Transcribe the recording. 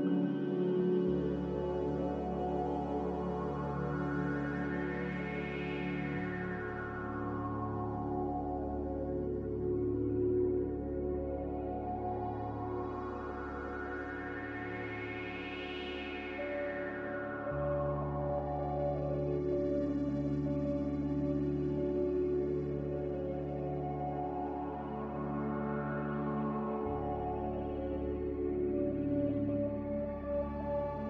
(no speech)